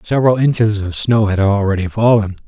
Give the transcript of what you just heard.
Several inches of snow had already fallen,